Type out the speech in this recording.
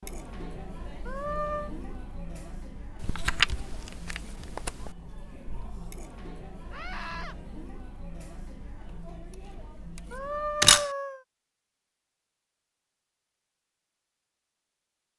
(no speech)